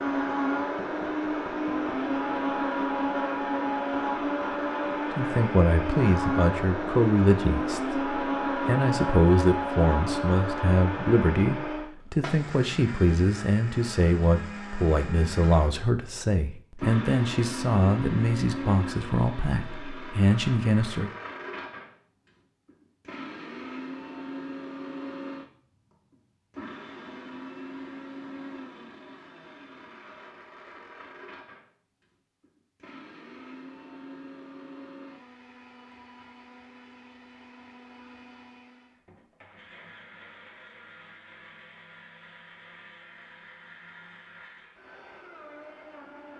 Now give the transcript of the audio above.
Do think what I please about your co-religionist, and I suppose that Florence must have liberty to think what she pleases and to say what politeness allows her to say. And then she saw that Maisie's boxes were all packed, and she began to search.